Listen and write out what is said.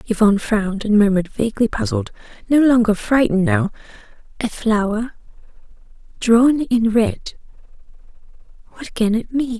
Yvonne frowned and murmured, vaguely puzzled, no longer frightened now. A flower, drawn in red. What can it mean?